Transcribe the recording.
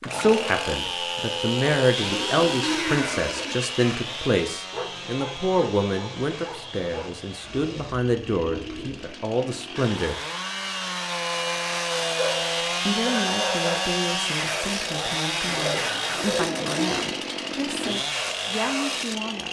It so happened that the marriage of the eldest princess just then took place, and the poor woman went upstairs and stood behind the door to peep at all the splendor. I'm very likely that there is some distinction coming forward if I go now. Princess Yamikiwana